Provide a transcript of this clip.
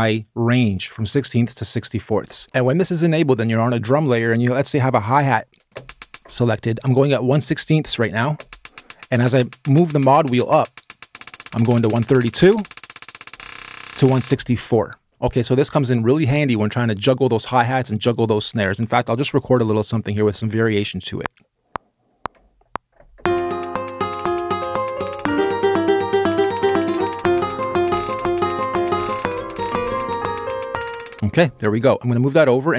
high range from 16ths to 64ths. And when this is enabled and you're on a drum layer and you, let's say, have a hi-hat selected, I'm going at 1/16ths right now. And as I move the mod wheel up, I'm going to 132 to 164. Okay, so this comes in really handy when trying to juggle those hi-hats and juggle those snares. In fact, I'll just record a little something here with some variation to it. Okay, there we go. I'm going to move that over.